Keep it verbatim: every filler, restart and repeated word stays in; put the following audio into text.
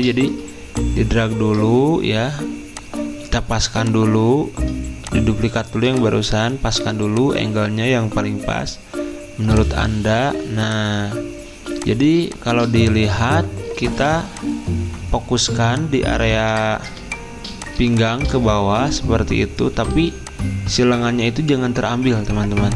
Jadi di drag dulu ya, kita paskan dulu, diduplikat dulu yang barusan, paskan dulu angle-nya yang paling pas menurut Anda. Nah, jadi kalau dilihat kita fokuskan di area pinggang ke bawah seperti itu, tapi si lengannya itu jangan terambil teman-teman.